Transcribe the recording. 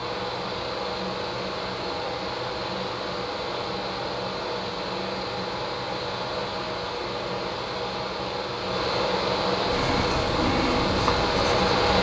(no speech)